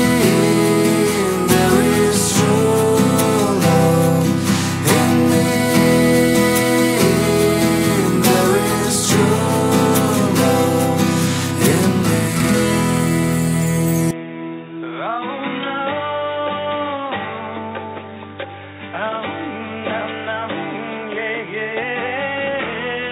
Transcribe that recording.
(no speech)